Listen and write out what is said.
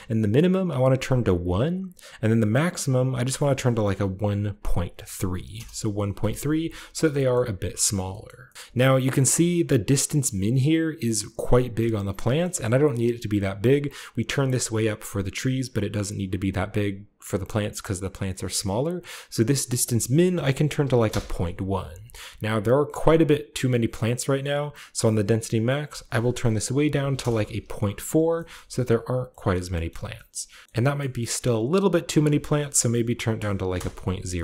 And the minimum I want to turn to 1, and then the maximum I just want to turn to like a 1.3. So 1.3, so that they are a bit smaller. Now you can see the distance min here is quite big on the plants, and I don't need it to be that big. We turn this way up for the trees, but it doesn't need to be that big for the plants because the plants are smaller. So this distance min I can turn to like a 0.1. Now there are quite a bit too many plants right now, so on the density max I will turn this way down to like a 0.4 so that there aren't quite as many plants. And that might be still a little bit too many plants, so maybe turn it down to like a 0.0.